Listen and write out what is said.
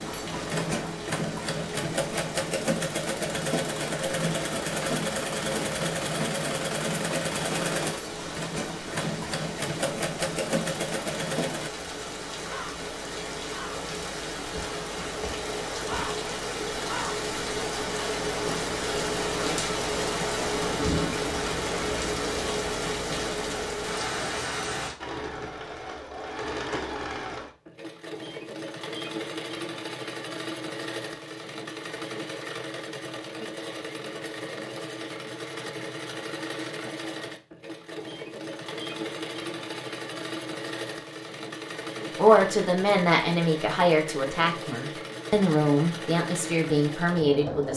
or to the men that enemy could hire to attack her. In Rome, the atmosphere being permeated with a